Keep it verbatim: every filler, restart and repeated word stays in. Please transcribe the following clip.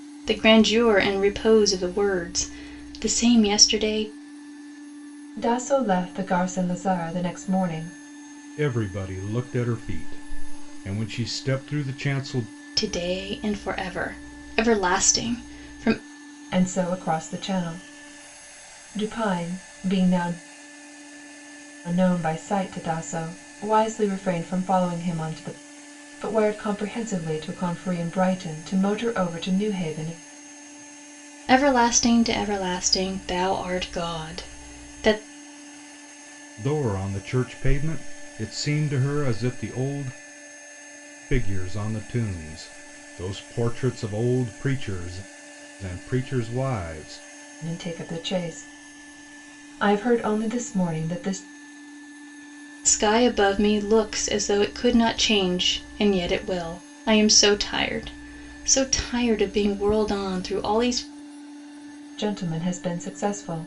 the grandeur and repose of the words, the same yesterday. Dasso left the Gare Saint-Lazare the next morning. Everybody looked at her feet, and when she stepped through the chancel, today and forever, everlasting, from and so across the channel. Dupin, being now unknown by sight to Dasso, wisely refrained from following him on to the but wired comprehensively to a confrere in Brighton to motor over to Newhaven. Everlasting to everlasting, thou art God. That door on the church pavement, it seemed to her as if the old figures on the tombs, those portraits of old preachers and preachers' wives, and take up the chase. I have heard only this morning that this sky above me looks as though it could not change, and yet it will. I am so tired, so tired of being whirled on through all these. Gentleman has been successful.